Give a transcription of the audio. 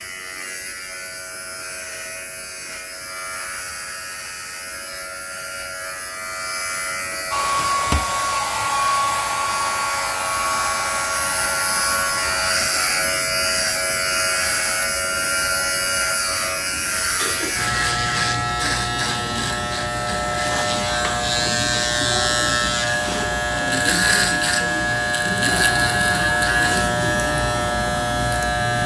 (no speech)